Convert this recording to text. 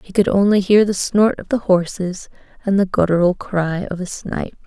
He could only hear the snort of the horses and the guttural cry of a snipe.